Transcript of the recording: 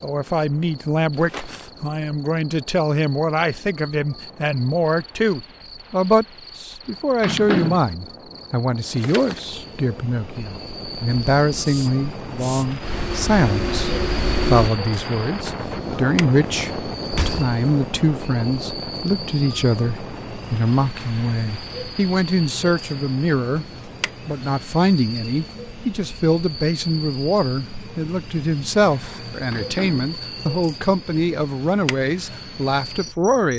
So if I meet Lambwick, I am going to tell him what I think of him, and more too. But before I show you mine, I want to see yours, dear Pinocchio." An embarrassingly long silence followed these words, during which time the two friends looked at each other in a mocking way. He went in search of a mirror, but not finding any, he just filled a basin with water and looked at himself. For entertainment, the whole company of runaways laughed uproariously.